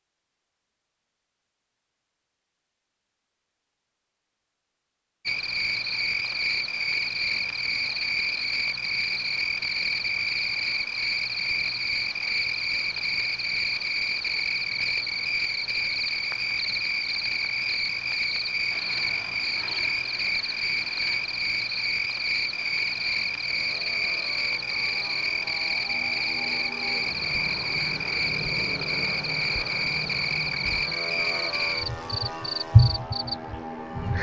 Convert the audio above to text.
(no speech)